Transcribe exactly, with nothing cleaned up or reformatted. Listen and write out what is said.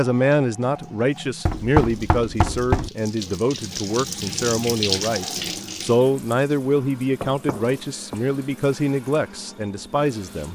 As a man is not righteous merely because he serves and is devoted to works and ceremonial rites, so neither will he be accounted righteous merely because he neglects and despises them